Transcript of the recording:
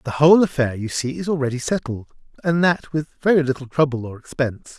The whole affair, you see, is already settled, and that with very little trouble or expense.